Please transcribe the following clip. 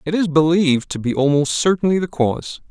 It is believed to be almost certainly the cause